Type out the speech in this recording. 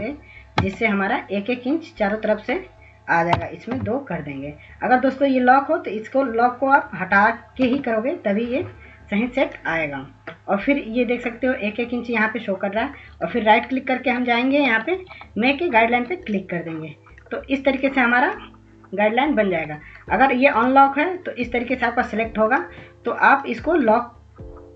जिससे हमारा 1-1 इंच चारों तरफ से आ जाएगा। इसमें 2 कर देंगे। अगर दोस्तों ये लॉक हो तो इसको लॉक को आप हटा के ही करोगे तभी ये सही सेट आएगा। और फिर ये देख सकते हो 1-1 इंच यहाँ पे शो कर रहा है। और फिर राइट क्लिक करके हम जाएंगे यहाँ पे मेक के गाइडलाइन पे क्लिक कर देंगे। तो इस तरीके से हमारा गाइडलाइन बन जाएगा। अगर ये अनलॉक है तो इस तरीके से आपका सिलेक्ट होगा, तो आप इसको लॉक